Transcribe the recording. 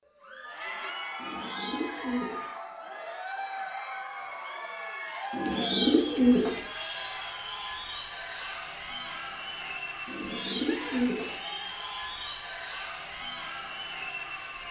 (no speech)